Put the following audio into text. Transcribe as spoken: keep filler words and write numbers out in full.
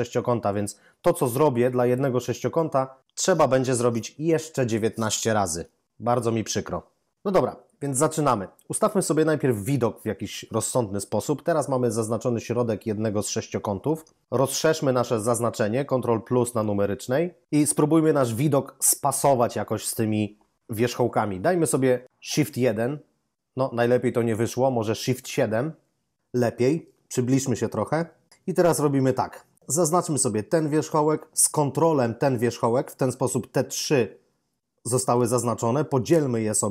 sześciokąta, więc to, co zrobię dla jednego sześciokąta, trzeba będzie zrobić jeszcze dziewiętnaście razy. Bardzo mi przykro. No dobra, więc zaczynamy. Ustawmy sobie najpierw widok w jakiś rozsądny sposób. Teraz mamy zaznaczony środek jednego z sześciokątów. Rozszerzmy nasze zaznaczenie, kontrol plus na numerycznej i spróbujmy nasz widok spasować jakoś z tymi wierzchołkami. Dajmy sobie shift jeden. No, najlepiej to nie wyszło, może shift siedem. Lepiej. Przybliżmy się trochę. I teraz robimy tak. Zaznaczmy sobie ten wierzchołek z kontrolem ten wierzchołek. W ten sposób te trzy zostały zaznaczone. Podzielmy je sobie